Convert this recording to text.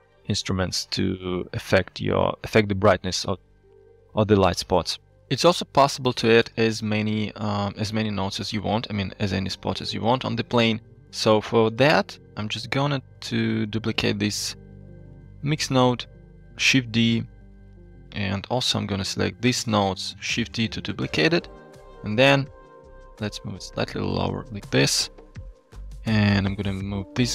instruments to affect the brightness of the light spots. It's also possible to add as many nodes as you want, I mean as any spot as you want on the plane. So for that, I'm just going to duplicate this mix node, Shift D, and also I'm going to select these nodes, Shift D to duplicate it, and then let's move it slightly lower like this, and I'm going to move this